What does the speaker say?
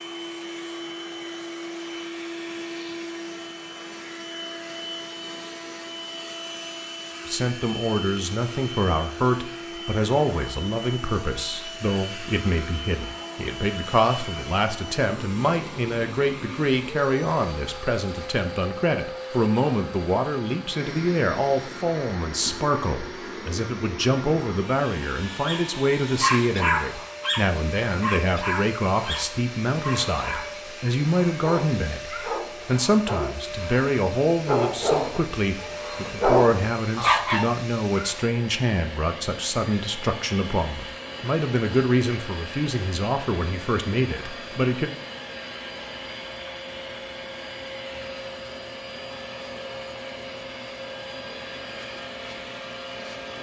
Sent them orders, nothing for our hurt, but as always a loving purpose, though it may be hidden. He had paid the cost of the last attempt and might, in a great degree, carry on this present attempt on credit. For a moment the water leaps into the air, all foam and sparkle, as if it would jump over the barrier and find its way to the sea at any rate. Now and then they have to rake off a steep mountainside, as you might a garden bed, and sometimes to bury a whole village so quickly that the poor inhabitants do not know what strange hand brought such sudden destruction upon them. It might have been a good reason for refusing his offer when he first made it, but it could...